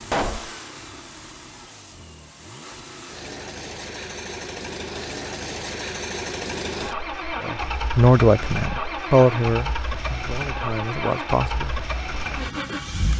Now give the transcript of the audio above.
Nor do I command. Followed her as long a time as it was possible.